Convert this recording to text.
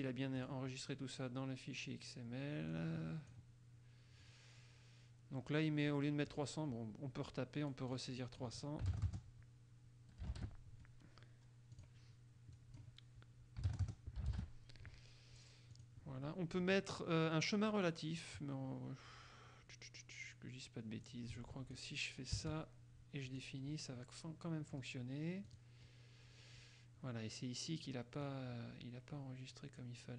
Il a bien enregistré tout ça dans le fichier XML. Donc là, il met, au lieu de mettre 300, bon, on peut retaper, on peut ressaisir 300. Voilà. On peut mettre un chemin relatif, mais que je dise pas de bêtises. Je crois que si je fais ça et je définis, ça va quand même fonctionner. Voilà, et c'est ici qu'il n'a pas enregistré comme il fallait.